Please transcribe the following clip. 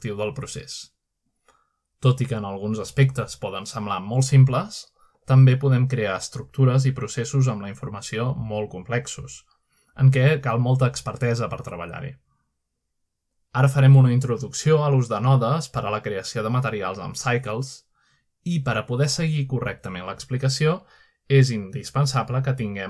actiu del procés. Tot i que en alguns aspectes poden semblar molt simples, també podem crear estructures i processos amb la informació molt complexos, en què cal molta expertesa per treballar-hi. Ara farem una introducció a l'ús de nodes per a la creació de materials amb cycles i per a poder seguir correctament l'explicació és indispensable que tinguem